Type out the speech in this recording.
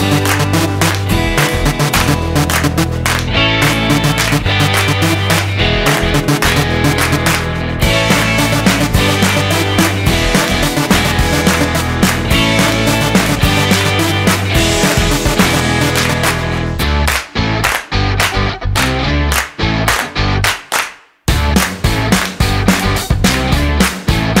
(no speech)